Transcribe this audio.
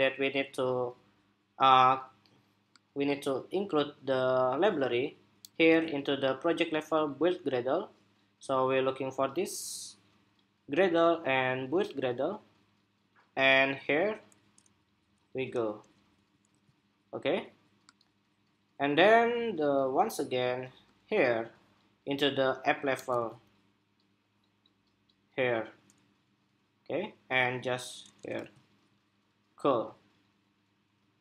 that we need to include the library here into the project level build Gradle. So we're looking for this Gradle and build Gradle, and here we go. Okay, and then once again here into the app level here. Okay, and just here. Cool.